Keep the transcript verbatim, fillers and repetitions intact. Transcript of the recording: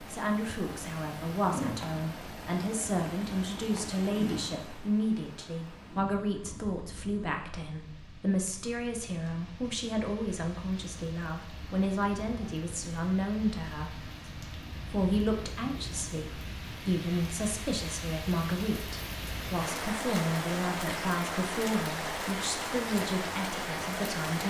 Sir Andrew Ffoulkes, however, was at home, and his servant introduced her ladyship immediately. Marguerite's thoughts flew back to him, the mysterious hero whom she had always unconsciously loved, when his identity was still unknown to her, for he looked anxiously, even suspiciously, at Marguerite, whilst performing the elaborate bows before her, which the rigid etiquette of the time